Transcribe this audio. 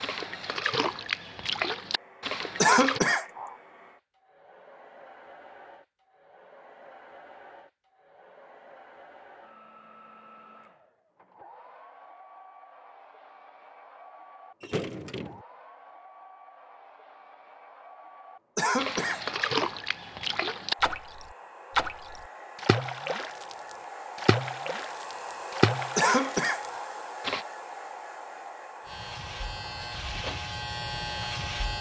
(no speech)